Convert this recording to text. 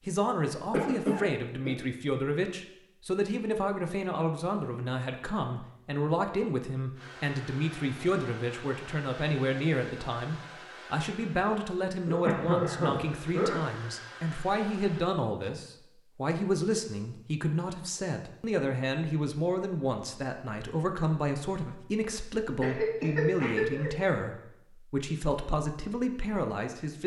His Honor is awfully afraid of Dmitri Fyodorovich, so that even if Agrafena Alexandrovna had come and were locked in with him, and Dmitri Fyodorovich were to turn up anywhere near at the time, I should be bound to let him know at once, knocking 3 times. And why he had done all this, why he was listening, he could not have said. On the other hand, he was more than once that night overcome by a sort of inexplicable, humiliating terror, which he felt positively paralyzed his